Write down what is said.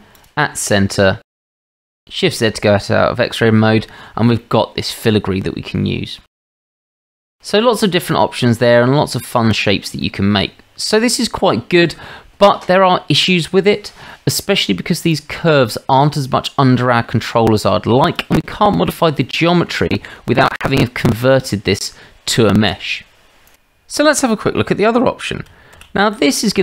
at center, Shift Z to go out of X-ray mode, and we've got this filigree that we can use. So lots of different options there and lots of fun shapes that you can make. So this is quite good, but there are issues with it, especially because these curves aren't as much under our control as I'd like, and we can't modify the geometry without having converted this to a mesh. So let's have a quick look at the other option. Now this is going